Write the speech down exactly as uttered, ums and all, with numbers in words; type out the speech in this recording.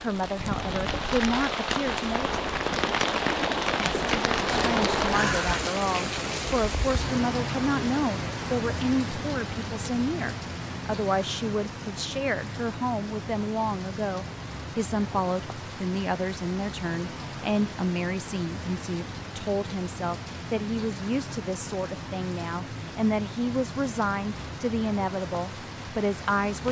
Her mother, however, did not appear to notice. Strange to Margaret after all, for of course her mother had not known there were any poor people so near. Otherwise she would have shared her home with them long ago. His son followed, then the others in their turn, and a merry scene ensued. Told himself that he was used to this sort of thing now, and that he was resigned to the inevitable. But his eyes were